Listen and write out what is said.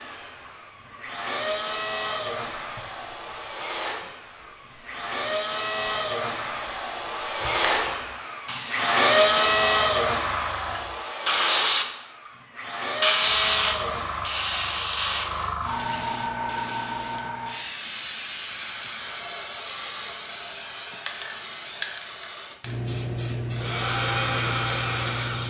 (no speech)